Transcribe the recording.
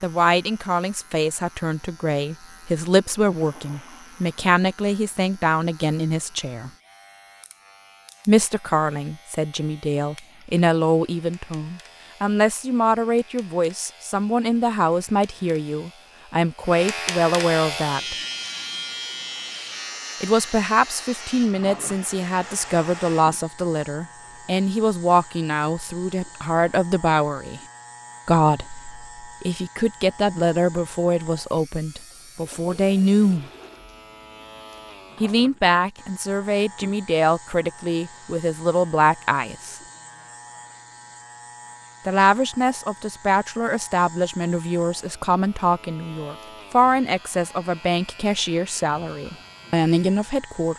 The white in Carling's face had turned to grey. His lips were working. Mechanically, he sank down again in his chair. "Mr. Carling," said Jimmie Dale, in a low, even tone, "unless you moderate your voice, someone in the house might hear you. I am quite well aware of that." It was perhaps 15 minutes since he had discovered the loss of the letter, and he was walking now through the heart of the Bowery. God, if he could get that letter before it was opened, before they knew. He leaned back and surveyed Jimmie Dale critically with his little black eyes. The lavishness of this bachelor establishment of yours is common talk in New York, far in excess of a bank cashier's salary. Planning of headquarters.